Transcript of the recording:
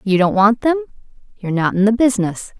You don't want them? You're not in the business.